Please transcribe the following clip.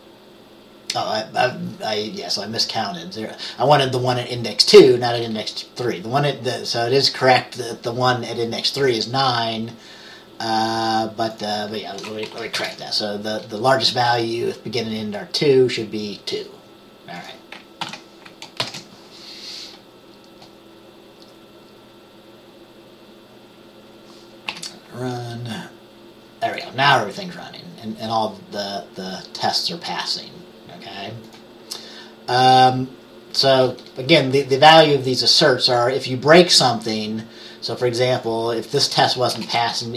Yes, I miscounted. I wanted the one at index 2, not at index 3. So it is correct that the one at index 3 is 9. But yeah, let me correct that. So the largest value at beginning and end are 2 should be 2. All right. Run. There we go. Now everything's running, and all the tests are passing. Okay. So again, the value of these asserts are if you break something. So for example, if this test wasn't passing,